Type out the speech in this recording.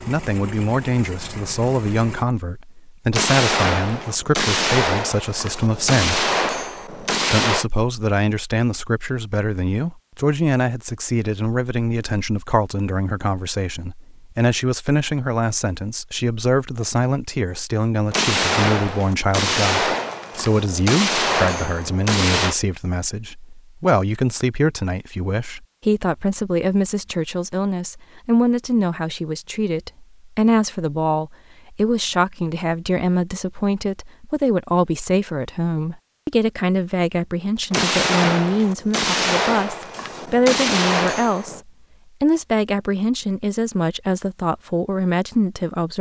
Nothing would be more dangerous to the soul of a young convert than to satisfy him that the Scriptures favored such a system of sin. Don't you suppose that I understand the Scriptures better than you? Georgiana had succeeded in riveting the attention of Carlton during her conversation, and as she was finishing her last sentence, she observed the silent tear stealing down the cheek of the newly born child of God. "So it is you?" cried the herdsman when he had received the message. "Well, you can sleep here tonight if you wish." He thought principally of Mrs. Churchill's illness, and wanted to know how she was treated. And as for the ball, it was shocking to have dear Emma disappointed, but they would all be safer at home. He get a kind of vague apprehension of what one means from the top of the bus, better than anywhere else. And this vague apprehension is as much as the thoughtful or imaginative observer